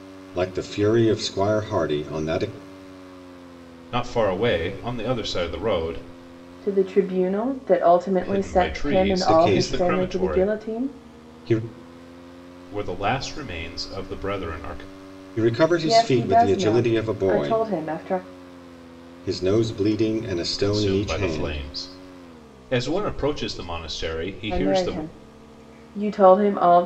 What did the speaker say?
like the fury of Squire Hardy on that... Not far away, on the other side of the road, to the tribunal that ultimately sent him and all his family to the guillotine, where the last remains of the brethren are... He recovers his feet with the agility of a boy. I told him after... His nose bleeding and a stone in each hand. Flames. As one approaches the monastery, he hears them. You told him all